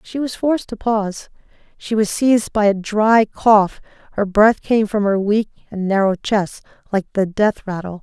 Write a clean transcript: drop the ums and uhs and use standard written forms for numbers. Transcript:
She was forced to pause. She was seized by a dry cough. Her breath came from her weak and narrow chest like the death rattle